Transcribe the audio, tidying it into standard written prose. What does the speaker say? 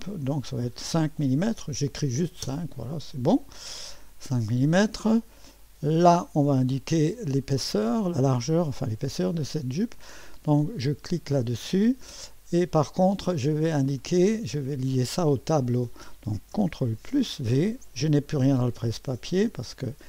donc ça va être 5 mm, j'écris juste 5, voilà, c'est bon, 5 mm. Là, on va indiquer l'épaisseur, la largeur, enfin l'épaisseur de cette jupe. Donc, je clique là-dessus. Et par contre, je vais lier ça au tableau. Donc, CTRL+V. Je n'ai plus rien dans le presse-papier parce que